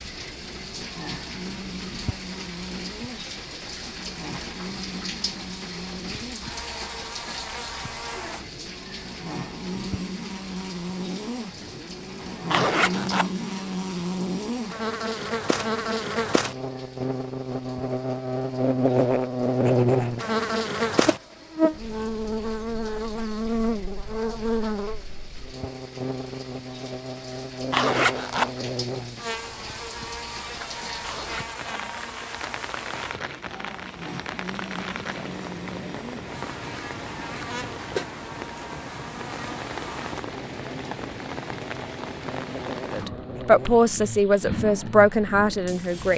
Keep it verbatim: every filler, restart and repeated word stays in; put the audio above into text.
But poor Sissy was at first broken-hearted in her grief.